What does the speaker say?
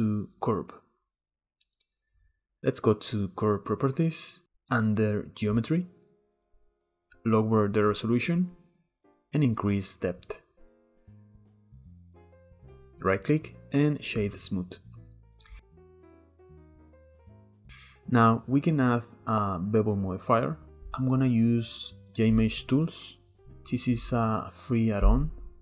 to curve. Let's go to curve properties, under geometry, lower the resolution and increase depth. Right click and shade smooth. Now we can add a bevel modifier. I'm gonna use JMesh Tools. This is a free add-on